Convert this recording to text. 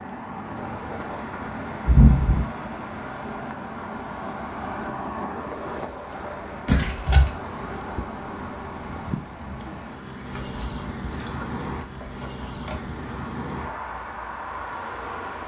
(no speech)